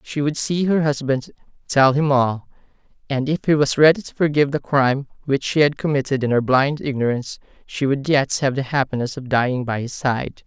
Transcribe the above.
She would see her husband, tell him all, and if he was ready to forgive the crime which she had committed in her blind ignorance, she would yet have the happiness of dying by his side.